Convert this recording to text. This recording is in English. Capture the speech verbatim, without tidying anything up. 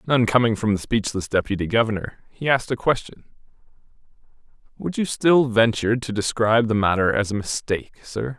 None coming from the speechless deputy governor, he asked a question. "Would you still venture to describe the matter as a mistake, sir?"